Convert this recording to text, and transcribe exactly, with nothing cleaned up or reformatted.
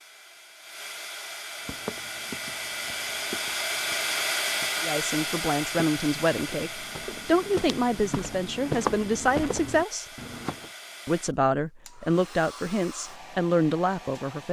Icing for Blanche Remington's wedding cake. Don't you think my business venture has been a decided success? Wits about her, and looked out for hints, and learned to laugh over her face.